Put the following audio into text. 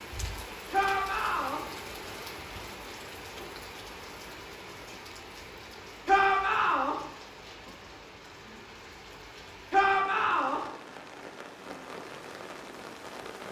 (no speech)